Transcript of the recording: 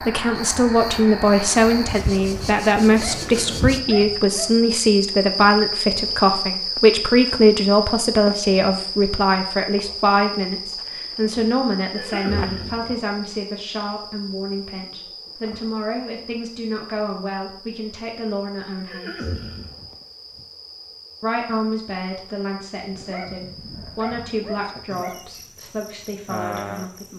The Count was still watching the boy so intently that that most discreet youth was suddenly seized with a violent fit of coughing, which precluded all possibility of reply for at least 5 minutes, and Sir Norman at the same moment felt his arm receive a sharp and warning pinch. Then tomorrow, if things do not go on well, we can take the law in our own hands. Right arm was bared, the lancet inserted. 1 or 2 black drops sluggishly followed an upward